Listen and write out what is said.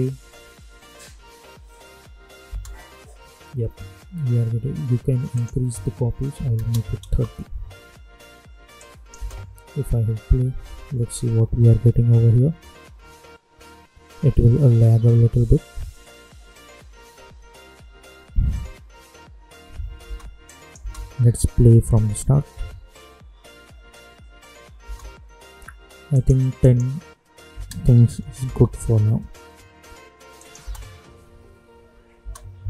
Yep, we are ready. You can increase the copies. I will make it 30. If I hit play, let's see what we are getting over here. It will lag a little bit. Let's play from the start. I think 10 things is good for now.